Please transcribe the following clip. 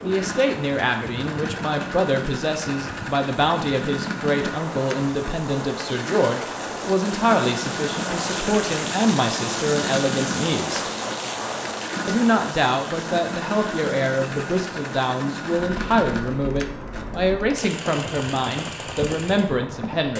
The estate near Aberdeen, which my brother possesses by the bounty of his great uncle independent of Sir George, was entirely sufficient to support him and my sister in elegant needs. I do not doubt but that the healthier air of the Bristol Downs will entirely remove it, by erasing from her mind the remembrance of Henry.